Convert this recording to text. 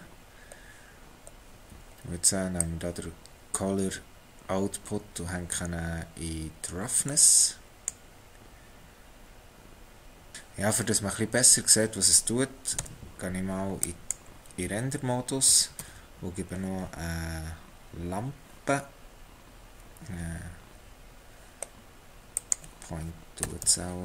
Und jetzt nehmen wir hier den Color Output und hängen in die Roughness. Ja, für das man ein bisschen besser sieht, was es tut, gehe ich mal in Render-Modus und gebe noch eine Lampe. Point to